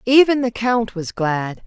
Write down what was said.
Even the Count was glad.